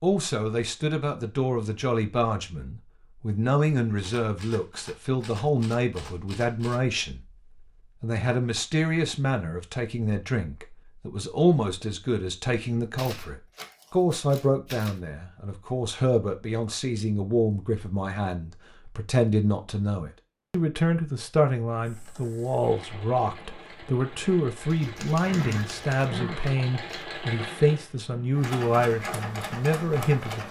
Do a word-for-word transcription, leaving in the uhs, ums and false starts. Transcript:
Also, they stood about the door of the Jolly Bargeman with knowing and reserved looks that filled the whole neighbourhood with admiration, and they had a mysterious manner of taking their drink that was almost as good as taking the culprit. Of course I broke down there, and of course Herbert, beyond seizing a warm grip of my hand, pretended not to know it. To return to the starting line, the walls rocked. There were two or three blinding stabs of pain, and he faced this unusual Irishman with never a hint of the